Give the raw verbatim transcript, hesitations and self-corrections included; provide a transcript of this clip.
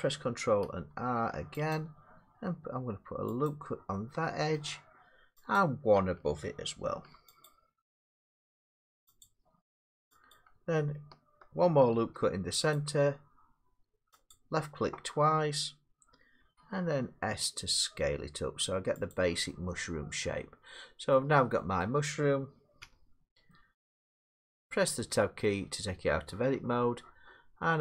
press Control and R again, and I'm going to put a loop cut on that edge and one above it as well. Then one more loop cut in the center, left click twice, and then S to scale it up so I get the basic mushroom shape. So I've now got my mushroom. Press the tab key to take it out of edit mode, and